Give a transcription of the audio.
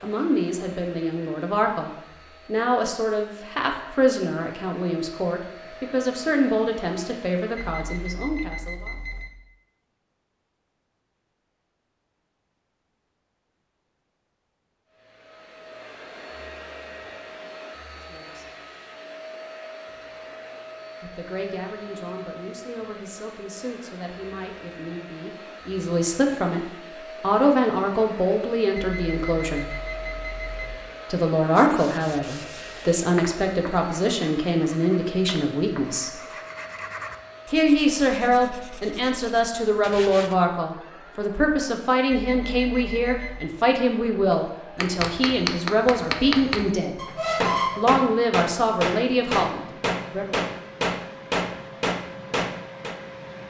Among these had been the young Lord of Arkell, now a sort of half-prisoner at Count William's court because of certain bold attempts to favor the Cods in his own castle of Arkell. With the grey gabardine drawn but loosely over his silken suit so that he might, if need be, easily slip from it, Otto van Arkell boldly entered the enclosure. To the Lord Arkell, however, this unexpected proposition came as an indication of weakness. Hear ye, Sir Harold, and answer thus to the rebel Lord of Arkell. For the purpose of fighting him came we here, and fight him we will, until he and his rebels are beaten and dead. Long live our sovereign Lady of Holland.